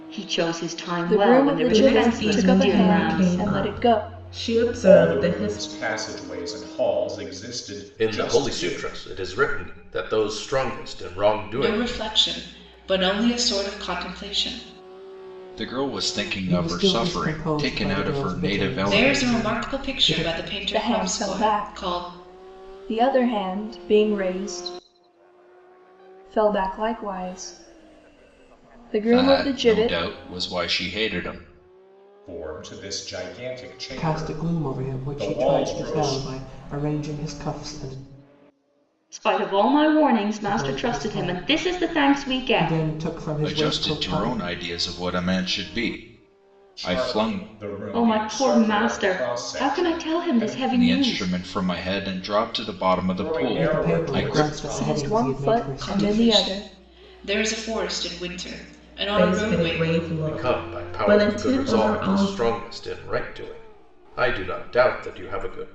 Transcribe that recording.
He chose his time well when the defenses took up a hand and let it go. She observed that his passageways and halls existed. In the Holy Sutras, it is written that those strongest in wrongdoing. No reflection, but only a sort of contemplation. The girl was thinking of her suffering, taken out of her native element. There's a remarkable picture by the painter Kropsky called "The Other Hand, being raised, fell back likewise." The groom of the gibbet, no doubt, was why she hated him. Formed to this gigantic chamber, cast a gloom over him, which he tried to dispel by arranging his cuffs and... In spite of all my warnings, Master trusted him, and this is the thanks we get. He then took from his adjusted to her own ideas of what a man should be. I flung oh, my poor master! How can I tell him this heavy news? The instrument from my head and dropped to the bottom of the pool. I gripped seized one foot and then the other. There is a forest in winter, and on a roadway become by power of good resolve the strongest in right doing. I do not doubt that you have a good